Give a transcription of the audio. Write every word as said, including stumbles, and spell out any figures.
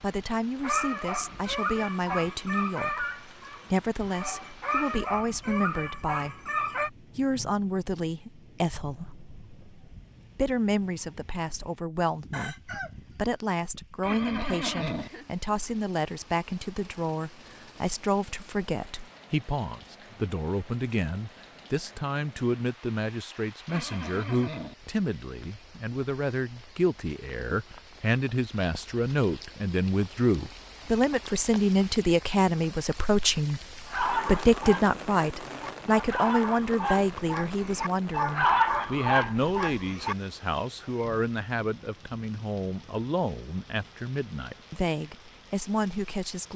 By the time you receive this, I shall be on my way to New York. Nevertheless, you will be always remembered by yours unworthily, Ethel. Bitter memories of the past overwhelmed me, but at last, growing impatient and tossing the letters back into the drawer, I strove to forget. He paused. The door opened again, this time to admit the magistrate's messenger, who timidly, and with a rather guilty air, handed his master a note, and then withdrew. The limit for sending into the academy was approaching, but Dick did not write, and I could only wonder vaguely where he was wandering. We have no ladies in this house who are in the habit of coming home alone after midnight. Vague, as one who catches